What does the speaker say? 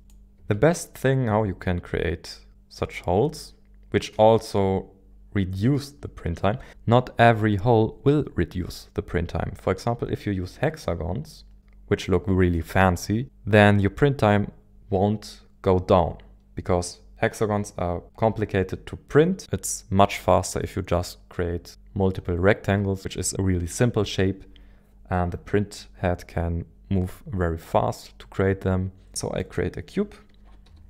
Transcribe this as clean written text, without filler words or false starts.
The best thing how you can create such holes, which also reduce the print time, not every hole will reduce the print time. For example, if you use hexagons, which look really fancy, then your print time won't go down because hexagons are complicated to print. It's much faster if you just create multiple rectangles, which is a really simple shape, and the print head can move very fast to create them. So I create a cube